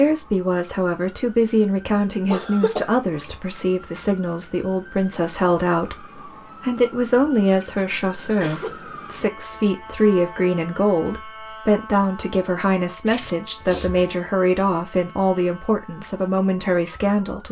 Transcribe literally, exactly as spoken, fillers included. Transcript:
Scaresby was, however, too busy in recounting his news to others to perceive the signals the old princess held out, and it was only as her chasseur, six feet three of green and gold, bent down to give her Highness message that the Major hurried off in all the importance of a momentary scandal to